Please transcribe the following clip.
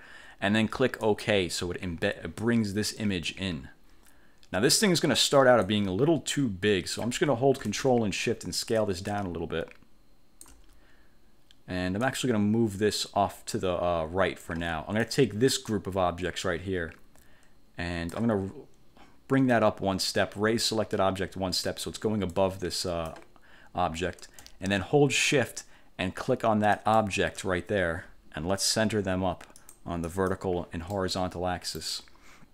and then click OK so it brings this image in. Now this thing is going to start out being a little too big, so I'm just going to hold Control and Shift and scale this down a little bit. And I'm actually going to move this off to the right for now. I'm going to take this group of objects right here, and I'm going to bring that up one step, raise selected object one step so it's going above this object, and then hold Shift and click on that object right there, and let's center them up on the vertical and horizontal axis.